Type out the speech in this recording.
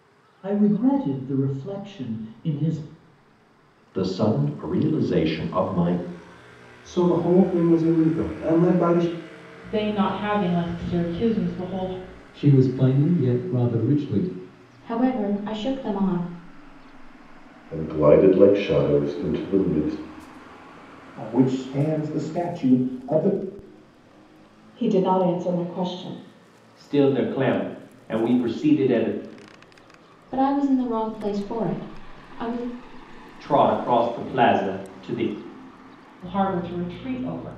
I regretted the reflection in his... The sudden realization of my... So the whole thing was illegal, and led by the... They not having left their accusers the whole... She was plainly, yet rather richly. However, I shook them off. And glided like shadows into the midst. On which stands the statue of the... He did not answer my question. Still their clamor, and we proceeded at it. But I was in the wrong place for it. I was... Trod across the plaza to the harbor to retreat over.